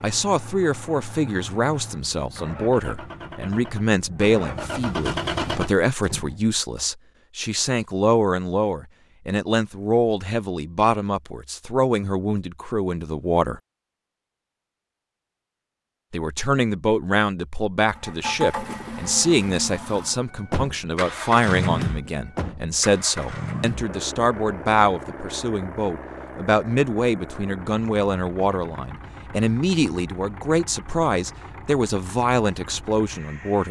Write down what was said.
I saw 3 or 4 figures rouse themselves on board her and recommence bailing feebly, but their efforts were useless. She sank lower and lower, and at length rolled heavily bottom upwards, throwing her wounded crew into the water. They were turning the boat round to pull back to the ship, and seeing this I felt some compunction about firing on them again, and said so. Entered the starboard bow of the pursuing boat, about midway between her gunwale and her waterline, and immediately, to our great surprise, there was a violent explosion on board her.